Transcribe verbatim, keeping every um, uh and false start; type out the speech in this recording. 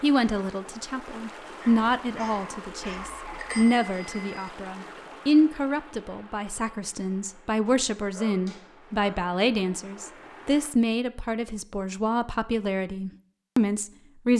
He went a little to chapel, not at all to the chase, never to the opera, incorruptible by sacristans, by worshippers in, by ballet dancers. This made a part of his bourgeois popularity.